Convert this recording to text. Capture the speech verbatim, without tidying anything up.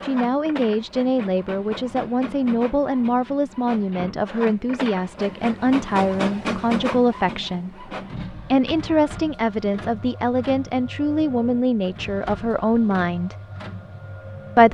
She now engaged in a labor which is at once a noble and marvelous monument of her enthusiastic and untiring conjugal affection, an interesting evidence of the elegant and truly womanly nature of her own mind.